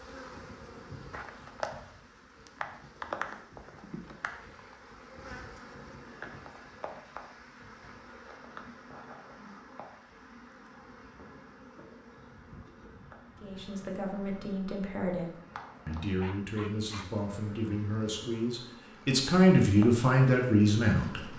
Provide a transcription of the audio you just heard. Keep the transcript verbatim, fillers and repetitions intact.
The government deemed imperative. Dear, returned Missus Boffin, giving her a squeeze. It's kind of you to find that reason out.